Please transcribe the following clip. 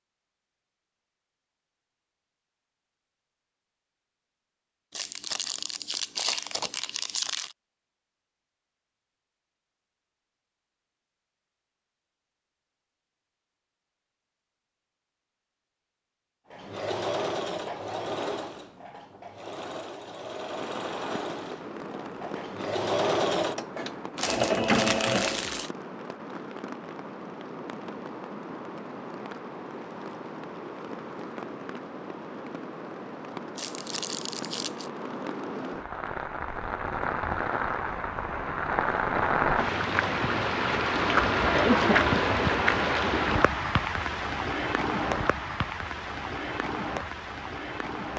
(no speech)